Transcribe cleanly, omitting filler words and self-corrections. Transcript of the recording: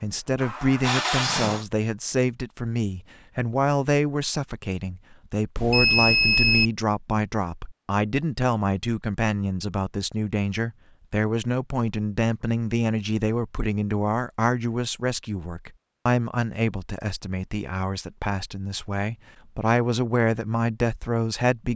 Instead of breathing it themselves, they had saved it for me, and while they were suffocating, they poured life into me drop by drop. I didn't tell my two companions about this new danger. There was no point in dampening the energy they were putting into our arduous rescue work. I am unable to estimate the hours that passed in this way, but I was aware that my death throes had begun.